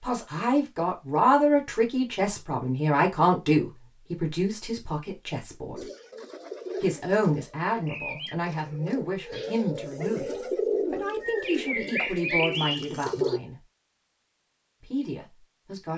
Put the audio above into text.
''Cause I've got rather a tricky chess problem here I can't do." He produced his pocket chessboard. "His own is admirable, and I have no wish for him to remove it, but I think he should be equally broad-minded about mine. Petey has got